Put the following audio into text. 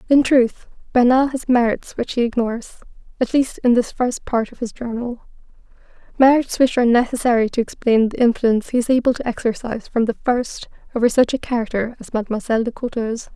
In truth, Bernal has merits which he ignores, at least in this first part of his journal. Merits which are necessary to explain the influence he is able to exercise from the first over such a character as Mademoiselle de Courteheuse.